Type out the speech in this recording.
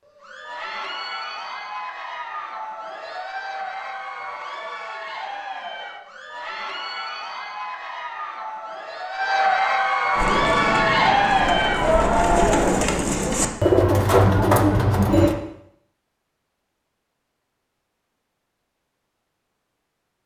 (no speech)